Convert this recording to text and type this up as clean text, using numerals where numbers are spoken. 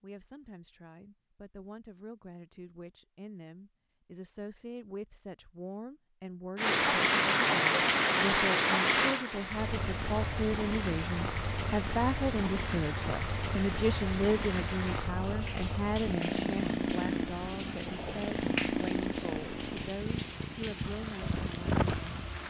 We have sometimes tried, but the want of real gratitude which, in them, is associated with such warm and wordy with their incorrigible habits of falsehood and evasion, have baffled and discouraged us. The magician lived in a gloomy tower, and had an enchanted black dog that he fed, plain and cold, to those who have willingly come near him.